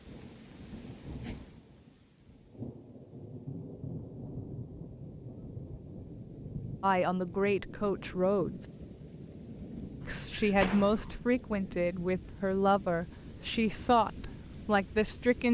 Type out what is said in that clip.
On the great coach roads she had most frequented with her lover, she sought, like the stricken